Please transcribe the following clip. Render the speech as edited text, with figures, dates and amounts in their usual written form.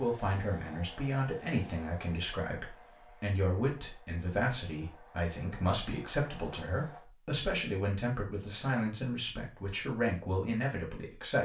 will find her manners beyond anything I can describe, and your wit and vivacity, I think, must be acceptable to her, especially when tempered with the silence and respect which her rank will inevitably excite.